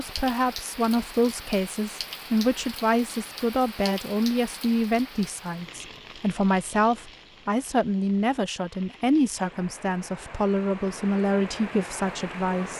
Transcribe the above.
perhaps one of those cases in which advice is good or bad only as the event decides, and for myself, I certainly never should in any circumstance of tolerable similarity give such advice.